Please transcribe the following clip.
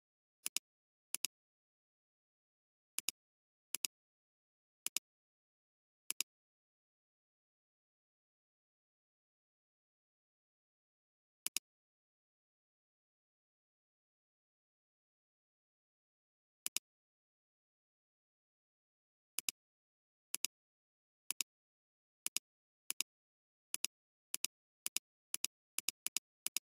(no speech)